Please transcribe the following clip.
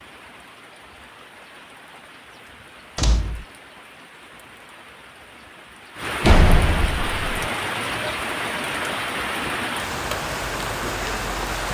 (no speech)